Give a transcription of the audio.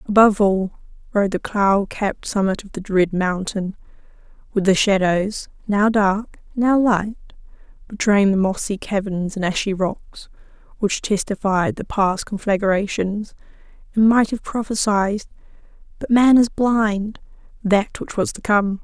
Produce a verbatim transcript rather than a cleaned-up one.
Above all rode the cloud-capped summit of the dread mountain, with the shadows, now dark, now light, betraying the mossy caverns and ashy rocks, which testified the past conflagrations, and might have prophesied, but man is blind, that which was to come.